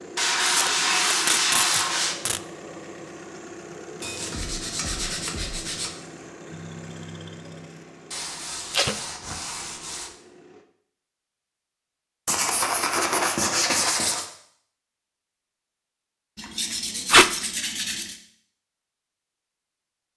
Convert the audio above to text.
(no speech)